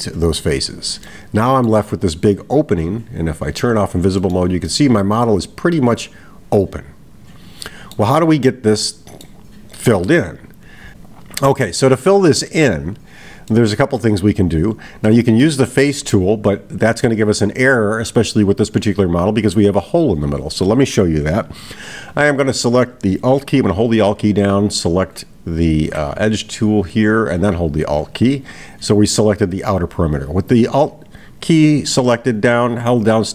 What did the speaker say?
those faces. Now I'm left with this big opening, and if I turn off invisible mode, you can see my model is pretty much open. Well, how do we get this filled in? Okay, so to fill this in, there's a couple things we can do. Now you can use the face tool, but that's going to give us an error, especially with this particular model, because we have a hole in the middle. So let me show you that. I am going to select the Alt key. I'm going to hold the Alt key down, select the edge tool here, and then hold the Alt key. So we selected the outer perimeter. With the Alt key selected down, held down